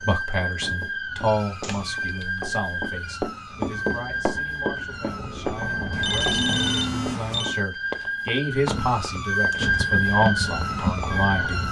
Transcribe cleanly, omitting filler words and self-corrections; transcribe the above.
Buck Patterson, tall, muscular, and solemn-faced, with his bright city marshal badge shining on his breast and flannel shirt, gave his posse directions for the onslaught upon Calliope.